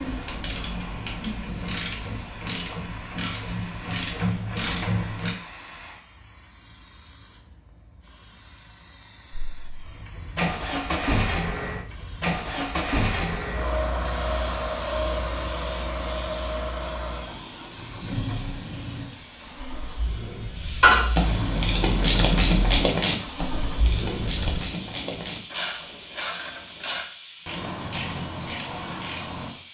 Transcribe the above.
(no speech)